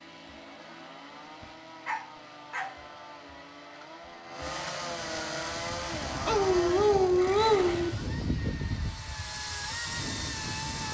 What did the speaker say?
Ooh.